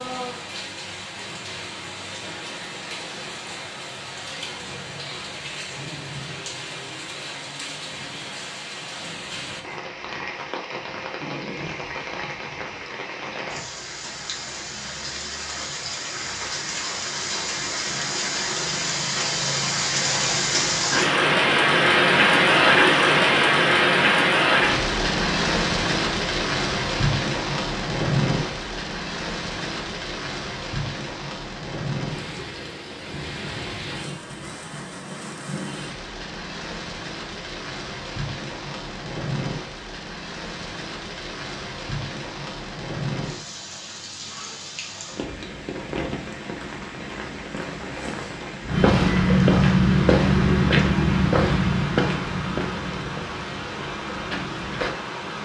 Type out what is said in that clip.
(no speech)